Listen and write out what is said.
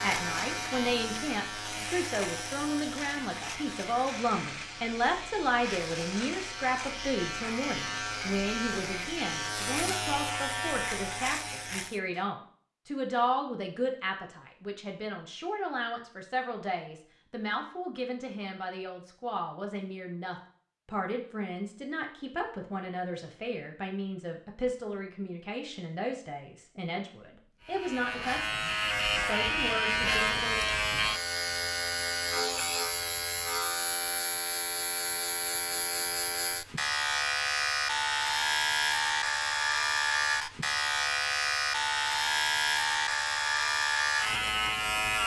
At night, when they encamped, Crusoe was thrown on the ground like a piece of old lumber and left to lie there with a mere scrap of food till morning, when he was again thrown across the horse of his captor and carried on. To a dog with a good appetite, which had been on short allowance for several days, the mouthful given to him by the old squaw was a mere nothing. Parted friends did not keep up with one another's affair by means of epistolary communication in those days in Edgewood. It was not the custom. Spoken words